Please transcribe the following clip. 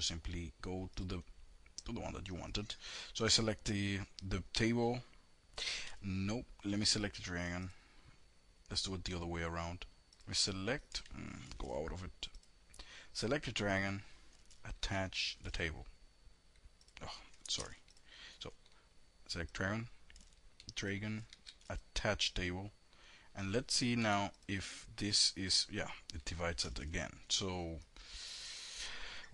simply go to the one that you wanted. So I select the table. Nope, let me select the dragon. Let's do it the other way around. We select, go out of it. Select the dragon, attach the table. Oh, sorry. So select dragon, attach table, and let's see now if this is, yeah, it divides it again. So